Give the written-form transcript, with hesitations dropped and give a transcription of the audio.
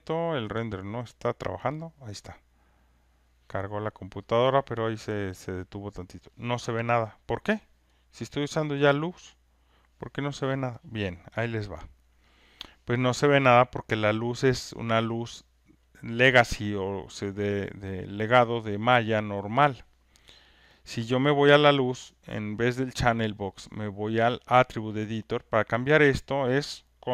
El render no está trabajando. Ahí está. Cargó la computadora, pero ahí se detuvo tantito. No se ve nada. ¿Por qué? Si estoy usando ya luz, ¿por qué no se ve nada? Bien, ahí les va. Pues no se ve nada porque la luz es una luz legacy o de legado de malla normal. Si yo me voy a la luz, en vez del channel box, me voy al attribute editor. Para cambiar esto es